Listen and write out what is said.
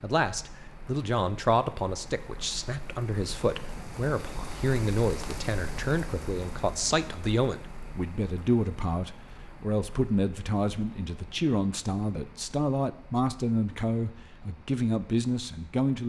At last, Little John trod upon a stick which snapped under his foot, whereupon, hearing the noise, the tanner turned quickly and caught sight of the yeoman. "We'd better do it apart, or else put an advertisement into the Cheer-on Star that Starlight, Marston and Co. are giving up business and going to